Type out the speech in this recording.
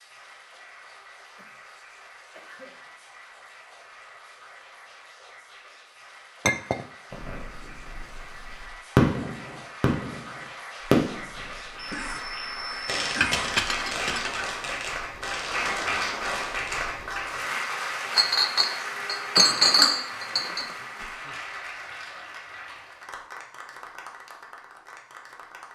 (no speech)